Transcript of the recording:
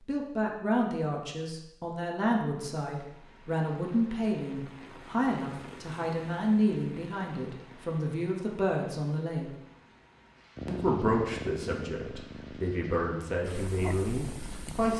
Built back round the archers, on their landward side, ran a wooden paling, high enough to hide a man kneeling behind it from the view of the birds on the lane. Never broached the subject, Lady Bird said humanely. If I